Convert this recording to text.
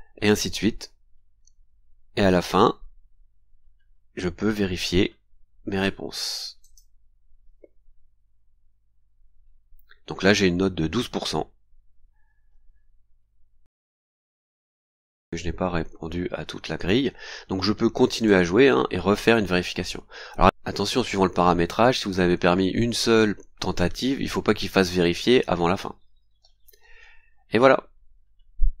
et ainsi de suite. Et à la fin, je peux vérifier mes réponses. Donc là, j'ai une note de 12%. Je n'ai pas répondu à toute la grille. Donc je peux continuer à jouer et refaire une vérification. Alors attention, suivant le paramétrage, si vous avez permis une seule tentative, il ne faut pas qu'il fasse vérifier avant la fin. Et voilà.